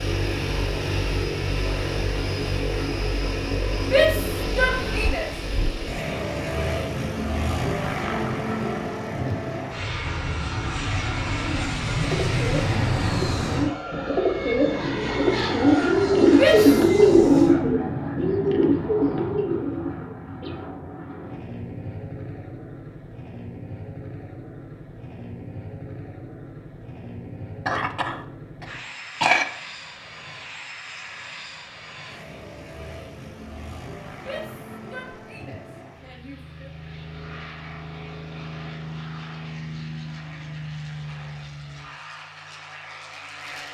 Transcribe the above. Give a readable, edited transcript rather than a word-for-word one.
(no speech)